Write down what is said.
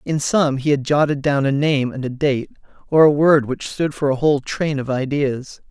In some he had jotted down a name and a date, or a word which stood for a whole train of ideas.